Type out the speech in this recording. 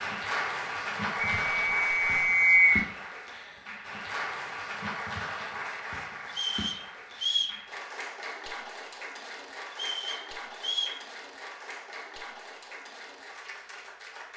(no speech)